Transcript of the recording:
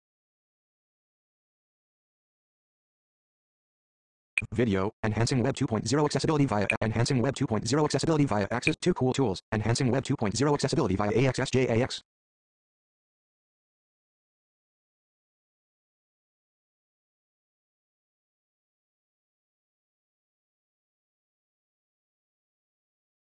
Video, Enhancing Web 2.0 accessibility via Enhancing Web 2.0 accessibility via Axis 2 Cool Tools, Enhancing Web 2.0 accessibility via AXSJAX.